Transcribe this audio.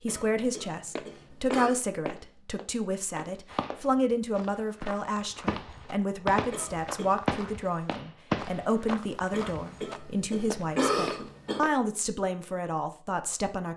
He squared his chest, took out a cigarette, took 2 whiffs at it, flung it into a mother-of-pearl ashtray, and with rapid steps walked through the drawing room and opened the other door into his wife's bedroom. Mild it's to blame for it all, thought Stepan